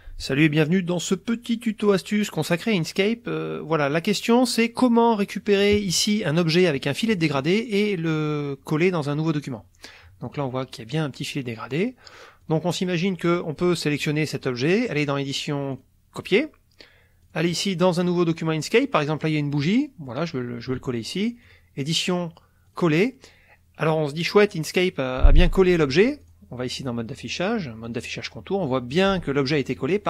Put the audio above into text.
Salut et bienvenue dans ce petit tuto astuce consacré à Inkscape. Voilà, la question c'est comment récupérer ici un objet avec un filet de dégradé et le coller dans un nouveau document. Donc là on voit qu'il y a bien un petit filet dégradé. Donc on s'imagine qu'on peut sélectionner cet objet, aller dans édition, copier, aller ici dans un nouveau document Inkscape, par exemple là il y a une bougie, voilà je veux le coller ici, édition, coller. Alors on se dit chouette, Inkscape a bien collé l'objet. On va ici dans mode d'affichage contour, on voit bien que l'objet a été collé.